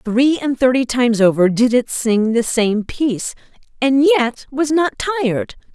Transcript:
33 times over did it sing the same piece, and yet was not tired.